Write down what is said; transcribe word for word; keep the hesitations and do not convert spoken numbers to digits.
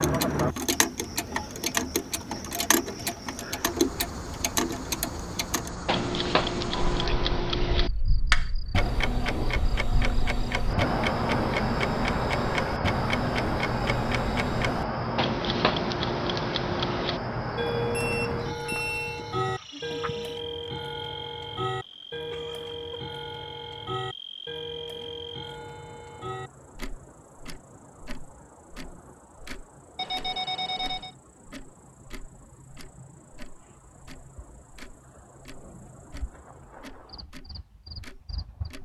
(no speech)